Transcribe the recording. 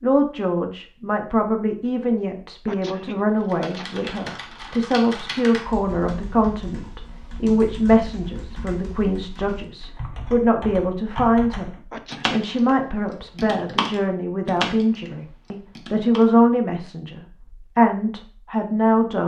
Lord George might probably even yet be able to run away with her to some obscure corner of the continent in which messengers from the Queen's judges would not be able to find her, and she might perhaps bear the journey without injury. That he was only a messenger, and had now done